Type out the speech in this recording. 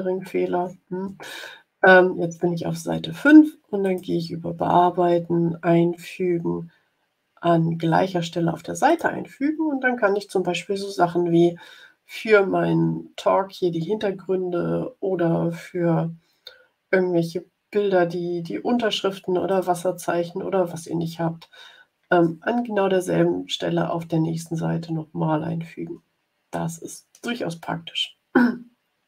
Fehler. Jetzt bin ich auf Seite 5 und dann gehe ich über Bearbeiten, Einfügen, an gleicher Stelle auf der Seite einfügen und dann kann ich zum Beispiel so Sachen wie für meinen Talk hier die Hintergründe oder für irgendwelche Bilder, die Unterschriften oder Wasserzeichen oder was ihr nicht habt, an genau derselben Stelle auf der nächsten Seite nochmal einfügen. Das ist durchaus praktisch.